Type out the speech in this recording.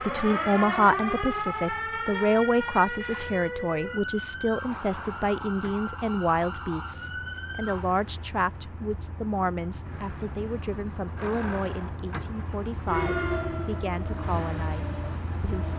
Between Omaha and the Pacific, the railway crosses a territory which is still infested by Indians and wild beasts, and a large tract which the Mormons, after they were driven from Illinois in 1845, began to colonize.